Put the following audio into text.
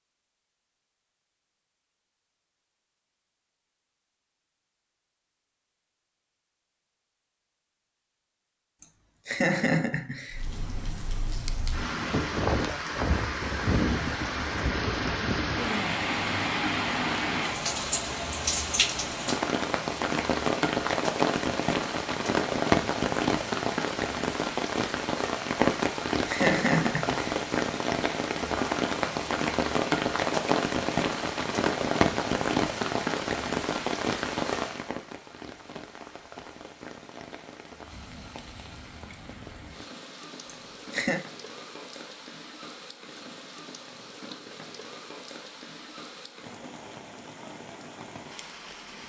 (no speech)